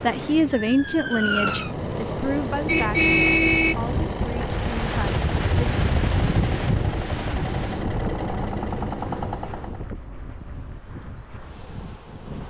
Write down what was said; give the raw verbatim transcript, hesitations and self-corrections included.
That he is of ancient lineage is proved by the fact that all his breached and cut